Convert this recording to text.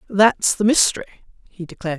"That's the mystery," he declared.